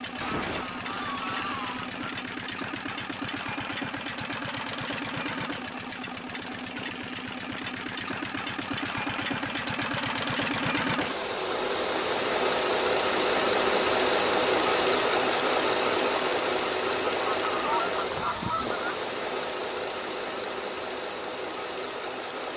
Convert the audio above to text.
(no speech)